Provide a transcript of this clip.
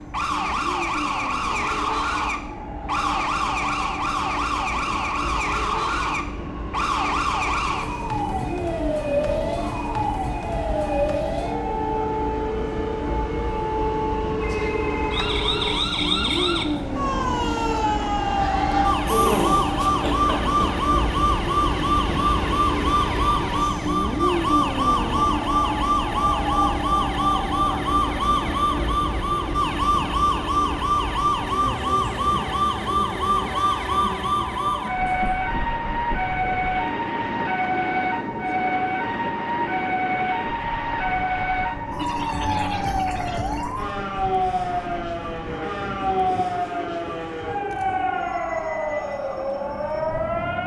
(no speech)